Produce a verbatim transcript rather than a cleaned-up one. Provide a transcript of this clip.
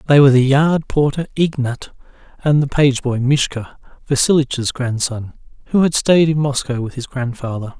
They were the yard porter Ignat and the page boy Mishka, Vasilich's grandson, who had stayed in Moscow with his grandfather.